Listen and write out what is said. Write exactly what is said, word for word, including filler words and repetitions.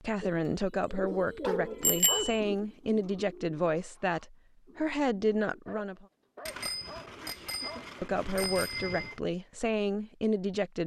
Catherine took up her work directly, saying in a dejected voice that her head did not run upon took up her work directly, saying in a dejected